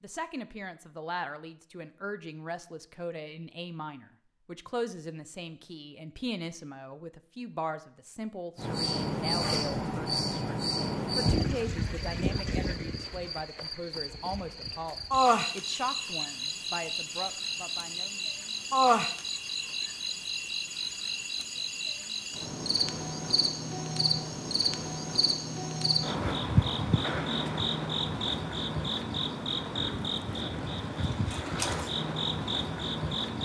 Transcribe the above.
The second appearance of the latter leads to an urging restless coda in A minor, which closes in the same key and pianissimo with a few bars of the simple, serene, now-veiled first string. For two cases, the dynamic energy displayed by the composer is almost appalling. It shocks one by its abrupt, but by no means...